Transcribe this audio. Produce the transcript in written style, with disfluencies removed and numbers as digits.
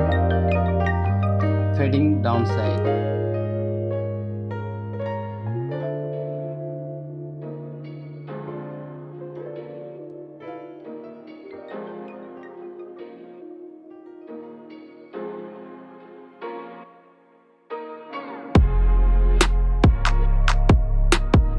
fading downside.